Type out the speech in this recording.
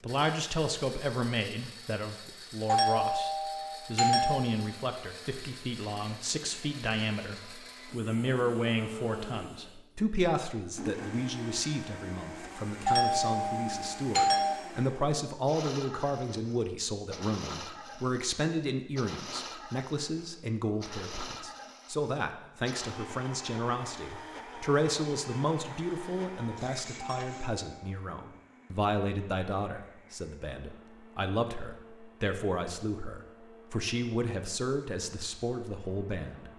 The largest telescope ever made, that of Lord Rosse, is a Newtonian reflector, 50 feet long, 6 feet diameter, with a mirror weighing 4 tons. 2 piastres that Luigi received every month from the Count of San Felice's steward, and the price of all the little carvings in wood he sold at Rome, were expended in earrings, necklaces, and gold hairpins. So that, thanks to her friend's generosity, Teresa was the most beautiful and the best attired peasant near Rome. "Violated thy daughter," said the bandit. "I loved her, therefore I slew her, for she would have served as the sport of the whole band."